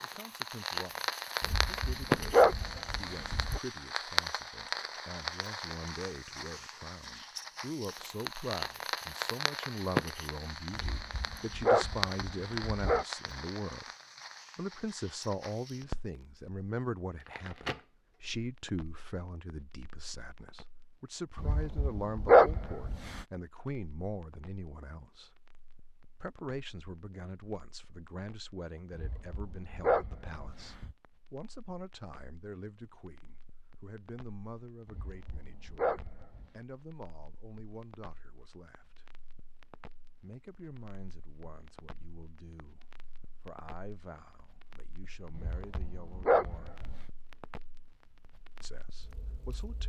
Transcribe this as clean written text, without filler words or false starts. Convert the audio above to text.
The consequence was that he didn't wish he was as pretty as possible, and was one day to wear the crown. Grew up so proud and so much in love with her own beauty that she despised everyone else in the world. When the princess saw all these things and remembered what had happened, she too fell into the deepest sadness, which surprised and alarmed the whole court and the queen more than anyone else. Preparations were begun at once for the grandest wedding that had ever been held at the palace. Once upon a time there lived a queen who had been the mother of a great many children, and of them all only one daughter was left. Make up your minds at once what you will do, for I vow that you shall marry the Yellow Dwarf. Princess was so